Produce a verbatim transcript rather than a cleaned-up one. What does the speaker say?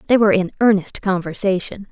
They were in earnest conversation.